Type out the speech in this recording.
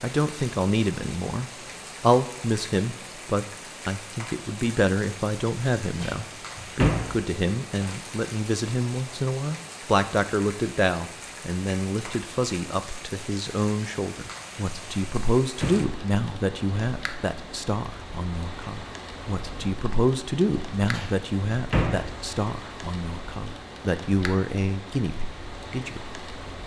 I don't think I'll need him anymore. I'll miss him, but I think it would be better if I don't have him now. Be good to him and let me visit him once in a while." Black Doctor looked at Dao, and then lifted Fuzzy up to his own shoulder. "What do you propose to do now that you have that star on your car? What do you propose to do now that you have that star on your car? That you were a guinea pig, did you?"